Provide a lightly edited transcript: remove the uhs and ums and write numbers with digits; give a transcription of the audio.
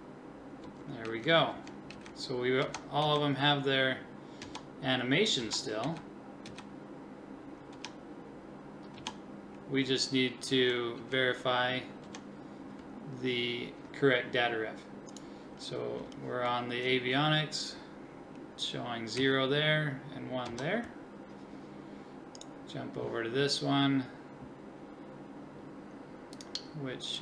There we go. So all of them have their animation still. We just need to verify the correct data ref. So we're on the avionics, showing 0 there and 1 there. Jump over to this one, which